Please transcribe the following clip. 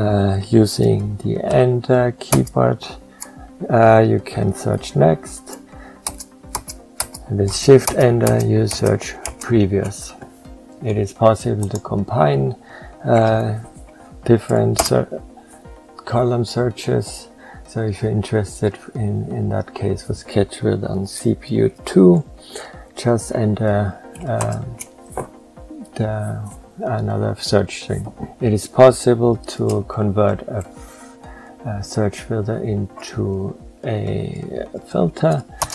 Using the Enter keyboard, you can search next, and with Shift Enter you search previous. It is possible to combine different column searches. So if you're interested in that case for scheduled on CPU 2, just enter another search string. It is possible to convert a search filter into a filter.